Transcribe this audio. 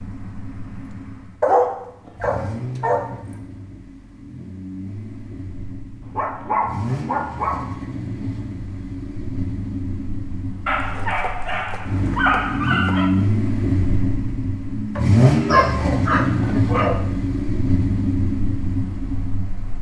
(no speech)